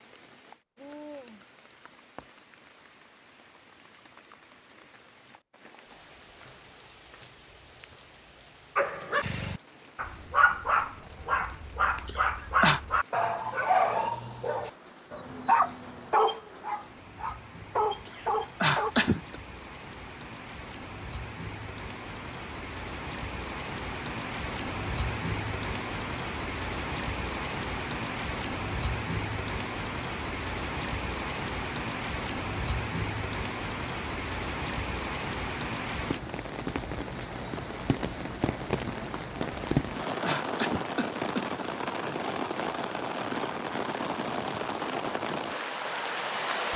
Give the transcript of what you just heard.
(no speech)